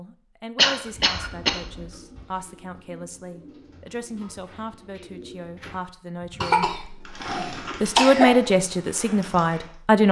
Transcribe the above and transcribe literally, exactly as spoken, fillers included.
And where is this house thou purchase? Asked the Count carelessly, addressing himself half to Bertuccio, half to the notary. The steward made a gesture that signified, I do not